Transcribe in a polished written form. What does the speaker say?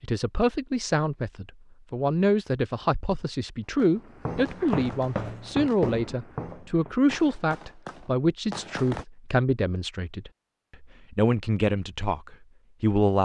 It is a perfectly sound method, for one knows that if a hypothesis be true, it will lead one, sooner or later, to a crucial fact by which its truth can be demonstrated. No one can get him to talk. He will allow